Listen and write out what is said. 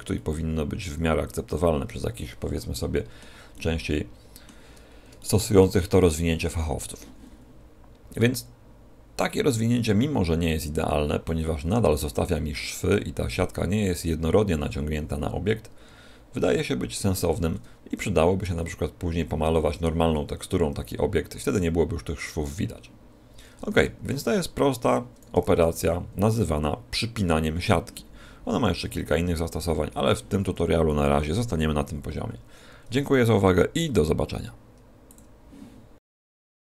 które powinno być w miarę akceptowalne przez jakichś, powiedzmy sobie, częściej stosujących to rozwinięcie fachowców. Więc takie rozwinięcie, mimo że nie jest idealne, ponieważ nadal zostawia mi szwy i ta siatka nie jest jednorodnie naciągnięta na obiekt, wydaje się być sensownym i przydałoby się na przykład później pomalować normalną teksturą taki obiekt i wtedy nie byłoby już tych szwów widać. Ok, więc to jest prosta operacja nazywana przypinaniem siatki. Ona ma jeszcze kilka innych zastosowań, ale w tym tutorialu na razie zostaniemy na tym poziomie. Dziękuję za uwagę i do zobaczenia.